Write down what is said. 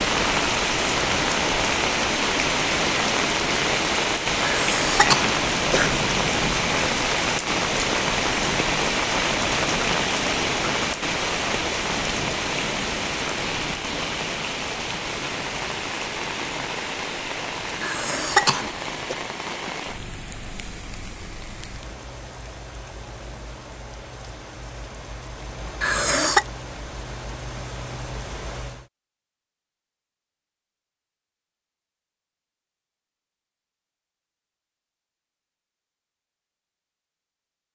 (no speech)